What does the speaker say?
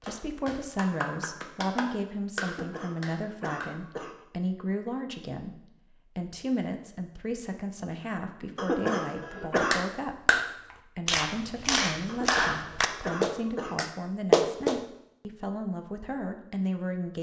Just before the sun rose, Robin gave him something from another flagon, and he grew large again. And 2 minutes and 3 seconds and a half before daylight the ball broke up, and Robin took him home and left him, promising to call for him the next night. He fell in love with her, and they were engaged